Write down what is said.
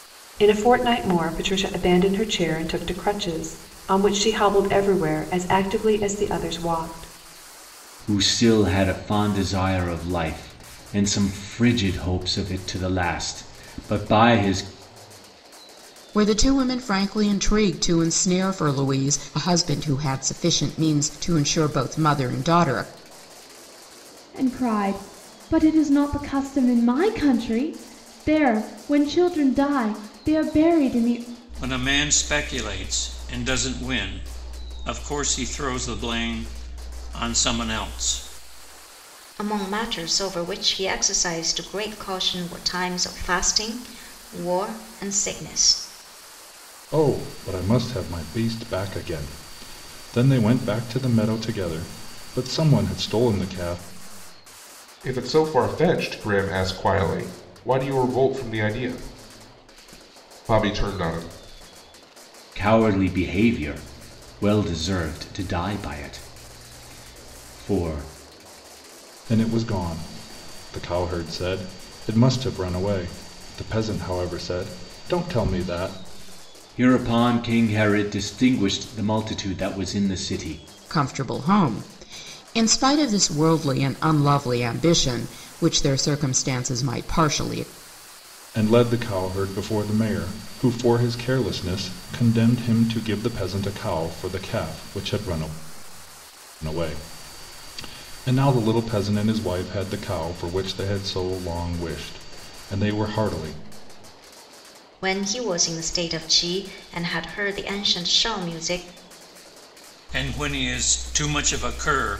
In a fortnight more Patricia abandoned her chair and took to crutches, on which she hobbled everywhere as actively as the others walked. Who still had a fond desire of life, and some frigid hopes of it to the last, but by his... Were the two women frankly intrigued to ensnare for Louise a husband who had sufficient means to ensure both mother and daughter? And cried, "But it is not the custom in my country. There, when children die, they are buried in the..." When a man speculates and doesn't win, of course he throws the blame on someone else. Among matters over which he exercised great caution were times of fasting, war, and sickness. "Oh, but I must have my beast back again." Then they went back to the meadow together, but someone had stolen the calf. "If it's so far-fetched," Graham asked quietly, "why do you revolt from the idea?" Bobby turned on him. "Cowardly behavior, well deserved to die by it. For..." Then it was gone, the cowherd said. "It must have run away." The peasant, however, said, "Don't tell me that." Hereupon King Herod distinguished the multitude that was in the city. Comfortable home. In spite of this worldly and unlovely ambition, which their circumstances might partially, and led the cowherd before the mayor, who for his carelessness condemned him to give the peasant a cow for the calf which had run away. And now the little peasant and his wife had the cow for which they had so long wished, and they were heartily. When he was in the state of Qi and had heard the ancient Shao music, and when he is too much of a cur